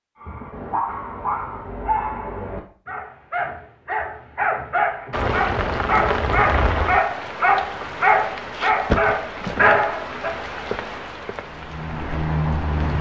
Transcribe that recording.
(no speech)